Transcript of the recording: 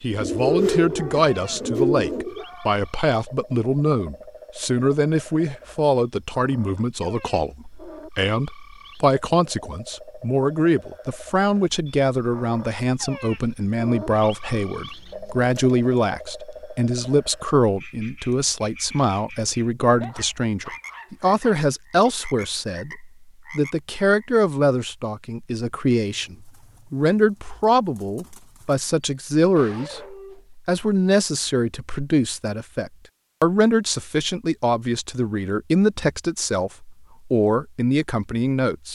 He has volunteered to guide us to the lake by a path but little known, sooner than if we followed the tardy movements of the column, and, by consequence, more agreeable. The frown which had gathered around the handsome, open, and manly brow of Hayward gradually relaxed, and his lips curled into a slight smile as he regarded the stranger. The author has elsewhere said that the character of Leatherstocking is a creation, rendered probable by such auxiliaries as were necessary to produce that effect, are rendered sufficiently obvious to the reader in the text itself or in the accompanying notes.